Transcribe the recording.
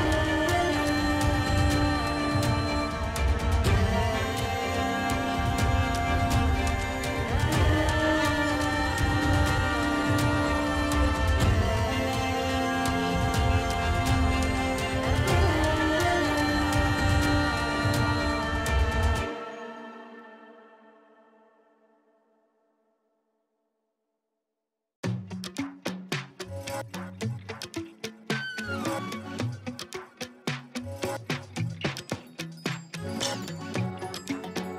(no speech)